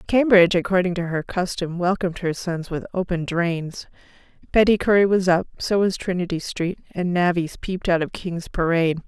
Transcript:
Cambridge, according to her custom, welcomed her sons with open drains. Betty Curry was up, so was Trinity Street, and navvies peeped out of King's Parade.